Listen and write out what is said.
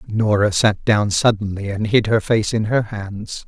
Nora sat down suddenly and hid her face in her hands.